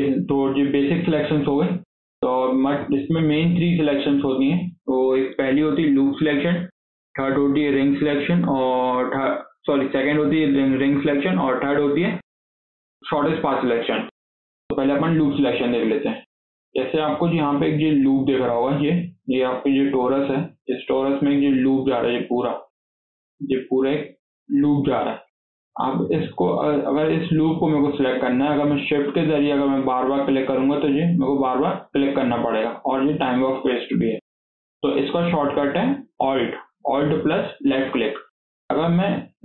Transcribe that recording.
तो जो basic selections हो गए, तो इसमें मेन 3 सिलेक्शंस होती हैं। तो एक पहली होती है लूप सिलेक्शन, थर्ड होती है रिंग सिलेक्शन और सेकंड होती है रिंग सिलेक्शन और थर्ड होती है शॉर्टेस्ट पाथ सिलेक्शन। तो पहले अपन लूप सिलेक्शन देख लेते हैं। जैसे आपको यहाँ पे एक जो लूप दिख रहा होगा, ये आपकी जो टोरस है, इस टोरस में एक जो लूप जा रहा है, ये पूरा एक लूप जा रहा है। अब इसको अगर इस लूप को मेरे को सिलेक्ट करना है, अगर मैं शिफ्ट के जरिए अगर मैं बार बार क्लिक करूंगा तो ये मेरे को बार बार क्लिक करना पड़ेगा और ये टाइम ऑफ वेस्ट भी है। तो इसका शॉर्टकट है ऑल्ट प्लस लेफ्ट क्लिक। अगर मैं